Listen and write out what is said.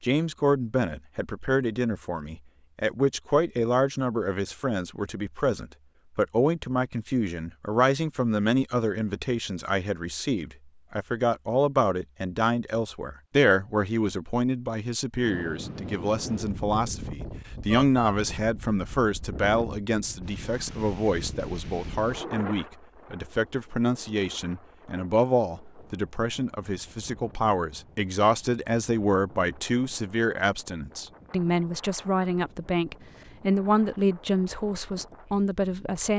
James Gordon Bennett had prepared a dinner for me, at which quite a large number of his friends were to be present, but owing to my confusion, arising from the many other invitations I had received, I forgot all about it and dined elsewhere. There, where he was appointed by his superiors to give lessons in philosophy, the young novice had from the first to battle against the defects of a voice that was both harsh and weak, a defective pronunciation, and above all, the depression of his physical powers, exhausted as they were by too severe abstinence. Man was just riding up the bank, and the one that led Jim's horse was on the bit of sand